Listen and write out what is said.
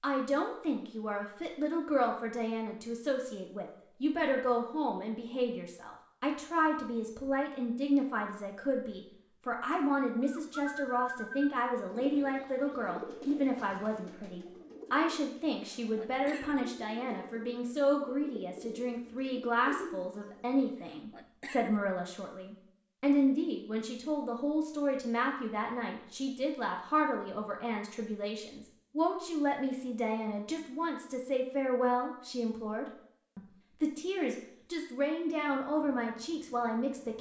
"I don't think you are a fit little girl for Diana to associate with. You'd better go home and behave yourself." I tried to be as polite and dignified as I could be, for I wanted Mrs. Chester Ross to think I was a ladylike little girl, even if I wasn't pretty. I should think she would better punish Diana for being so greedy as to drink 3 glassfuls of anything, said Marilla shortly. And indeed, when she told the whole story to Matthew that night, she did laugh heartily over Anne's tribulations. "Won't you let me see Diana just once to say farewell?" she implored. The tears just rained down over my cheeks while I mixed the